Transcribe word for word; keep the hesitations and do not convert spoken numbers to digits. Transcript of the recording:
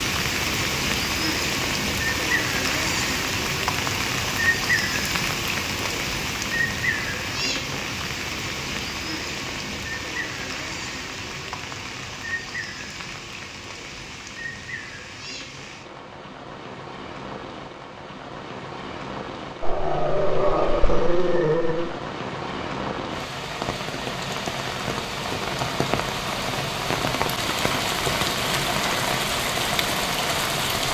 (no speech)